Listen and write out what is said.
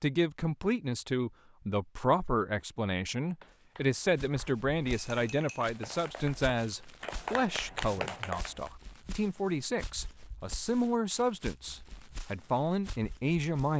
To give completeness to the proper explanation, it is said that Mr. Brandeis had identified the substance as flesh-colored nostoc. In 1846, a similar substance had fallen in Asia Minor.